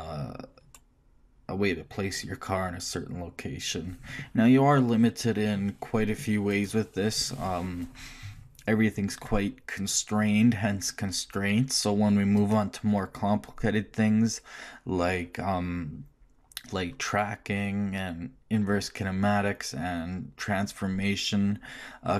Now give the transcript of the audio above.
a way to place your car in a certain location. Now you are limited in quite a few ways with this. Everything's quite constrained, hence constraints. So when we move on to more complicated things like tracking and inverse kinematics and transformation